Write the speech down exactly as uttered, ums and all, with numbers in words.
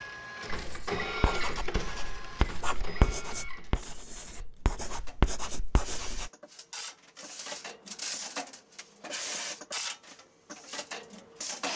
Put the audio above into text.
(no speech)